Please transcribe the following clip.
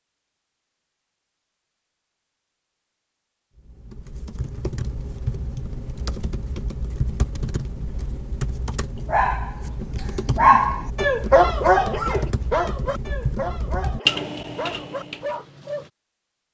(no speech)